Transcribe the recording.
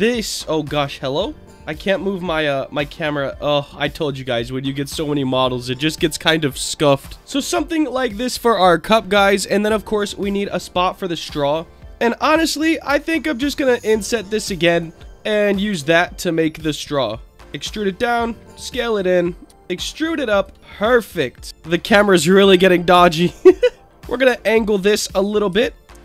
This, oh gosh, hello? I can't move my my camera. Oh, I told you guys, when you get so many models, it just gets kind of scuffed. So something like this for our cup, guys. And then, of course, we need a spot for the straw. And honestly, I think I'm just gonna inset this again and use that to make the straw. Extrude it down, scale it in, extrude it up. Perfect. The camera's really getting dodgy. We're gonna angle this a little bit.